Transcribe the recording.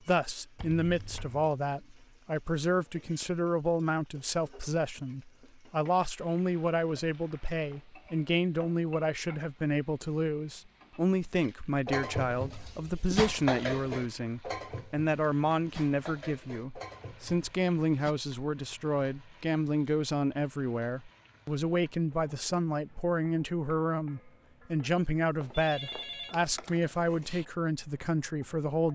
Thus, in the midst of all that, I preserved a considerable amount of self possession. I lost only what I was able to pay, and gained only what I should have been able to lose. Only think, my dear child, of the position that you are losing, and that Armand can never give you. Since gambling houses were destroyed, gambling goes on everywhere. I was awakened by the sunlight pouring into her room, and jumping out of bed, asked me if I would take her into the country for the whole